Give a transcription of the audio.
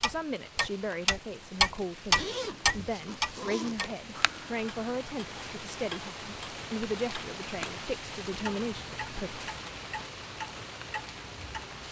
For some minutes she buried her face in her cold fingers, and then, raising her head, rang for her attendants with a steady hand, and with a gesture betraying a fixed determination of purpose.